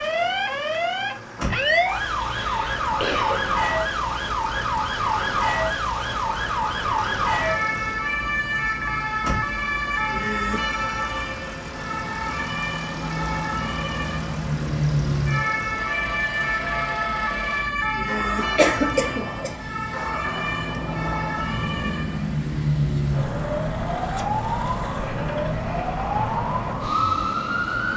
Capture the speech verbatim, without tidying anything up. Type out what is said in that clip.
(no speech)